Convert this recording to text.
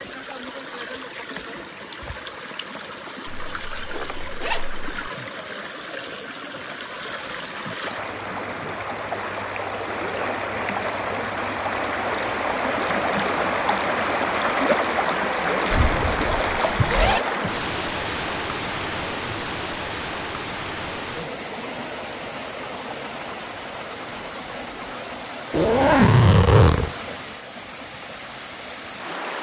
(no speech)